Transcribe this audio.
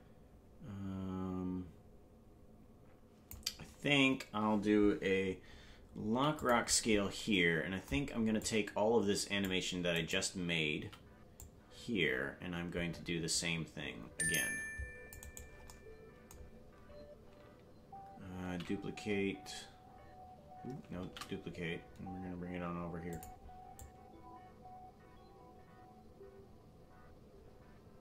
I think I'll do a Lock Rock scale here, and I think I'm going to take all of this animation that I just made here, and I'm going to do the same thing again. Duplicate. Ooh, no, duplicate. And we're going to bring it on over here.